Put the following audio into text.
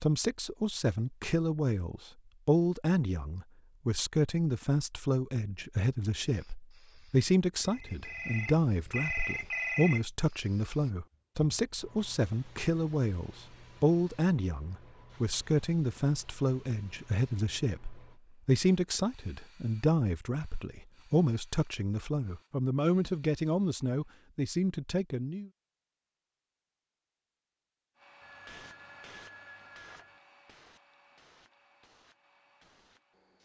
Some 6 or 7 killer whales, old and young, were skirting the fast flow edge ahead of the ship. They seemed excited and dived rapidly, almost touching the floe. Some 6 or 7 killer whales, old and young, were skirting the fast flow edge ahead of the ship. They seemed excited and dived rapidly, almost touching the floe. From the moment of getting on the snow, they seemed to take a new...